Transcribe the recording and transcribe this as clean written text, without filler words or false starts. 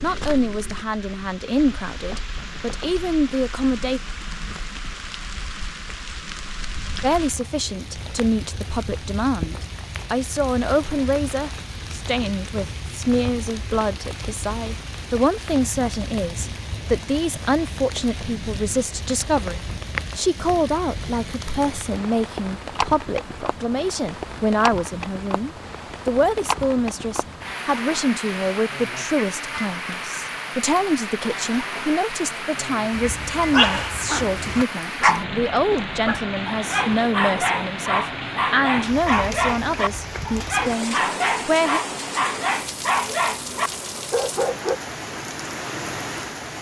Not only was the Hand-in-Hand Inn crowded, but even the accommodation barely sufficient to meet the public demand. I saw an open razor, stained with smears of blood at the side. The one thing certain is that these unfortunate people resist discovery. She called out like a person making public proclamation when I was in her room. The worthy schoolmistress had written to her with the truest kindness. Returning to the kitchen, he noticed the time was 10 minutes short of midnight. The old gentleman has no mercy on himself, and no mercy on others, he exclaimed. Where